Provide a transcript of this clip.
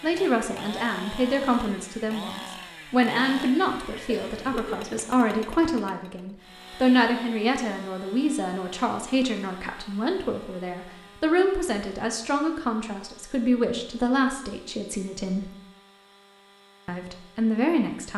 Lady Russell and Anne paid their compliments to their moms, when Anne could not but feel that Uppercross was already quite alive again. Though neither Henrietta nor Louisa nor Charles Hayter nor Captain Wentworth were there, the room presented as strong a contrast as could be wished to the last state she had seen it in. And the very next time